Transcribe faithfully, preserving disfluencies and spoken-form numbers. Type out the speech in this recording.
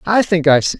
I think I've